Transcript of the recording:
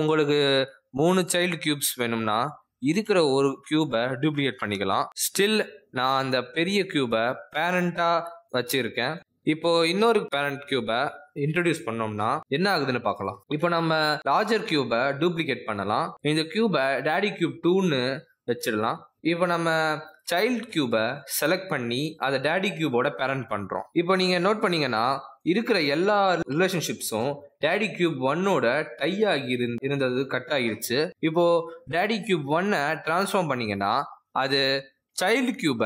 உங்களுக்கு 3 child cubes வேணும்னா இருக்கிற ஒரு கியூபை டூப்ளிகேட் பண்ணிக்கலாம். ஸ்டில் நான் அந்த பெரிய கியூபை பேரண்டா வச்சிருக்கேன். இப்போ இன்னொரு பேரண்ட் கியூபை இன்ட்ரடியூஸ் பண்ணோம்னா என்ன ஆகுதுன்னு பார்க்கலாம். இப்போ நம்ம லார்ஜர் கியூபை டூப்ளிகேட் பண்ணலாம். இந்த கியூபை டேடி கியூப் 2ன்னு வச்சிடலாம். இப்போ நம்ம சைல்ட் கியூபை செலக்ட் பண்ணி அதை டேடி கியூபோட பேரண்ட் பண்றோம். இப்போ நீங்க நோட் பண்ணீங்கன்னா இருக்கிற எல்லா ரிலேஷன்ஷிப்ஸும் டேடி கியூப் 1ஓட டை ஆகி இருந்தது கட் ஆகிடுச்சு. இப்போ டேடி கியூப் 1 டிரான்ஸ்ஃபார்ம் பண்ணீங்கன்னா அது சைல்டு கியூபை